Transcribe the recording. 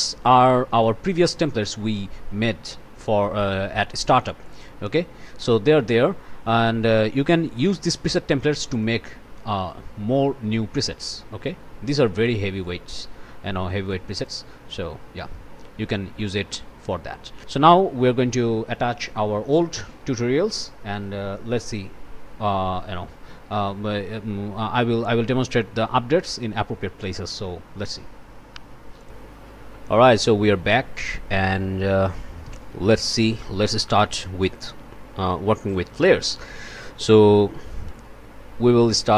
are our previous templates we made for at startup. Okay, so they're there, and you can use these preset templates to make more new presets. Okay, these are very heavyweights, heavyweight presets, so yeah, you can use it for that. So now we're going to attach our old tutorials, and let's see, I will demonstrate the updates in appropriate places. So let's see. Alright, so we are back, and let's start with working with flares. So we will start